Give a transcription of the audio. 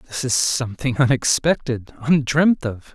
This is something unexpected, undreamt of.